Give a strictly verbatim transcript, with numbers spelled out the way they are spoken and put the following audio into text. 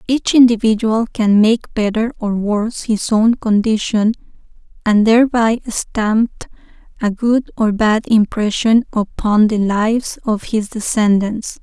Each individual can make better or worse his own condition and thereby stamp a good or bad impression upon the lives of his descendants.